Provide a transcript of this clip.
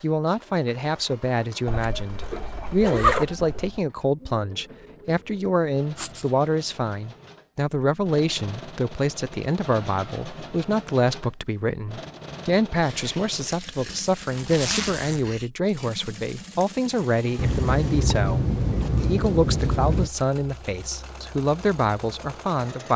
You will not find it half so bad as you imagined. Really, it is like taking a cold plunge. After you are in, the water is fine. Now the Revelation, though placed at the end of our Bible, was not the last book to be written. Dan Patch was more susceptible to suffering than a superannuated dray horse would be. All things are ready, if the mind be so. The eagle looks the cloudless sun in the face. Those who love their Bibles are fond of